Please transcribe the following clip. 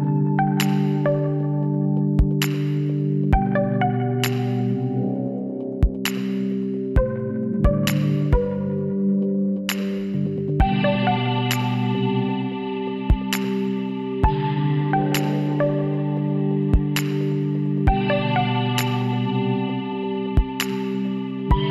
(no speech)